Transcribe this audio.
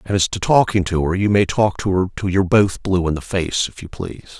And as to talking to her, you may talk to her till you're both blue in the face, if you please.